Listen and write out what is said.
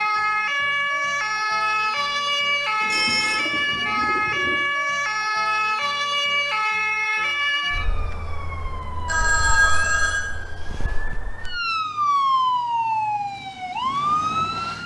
(no speech)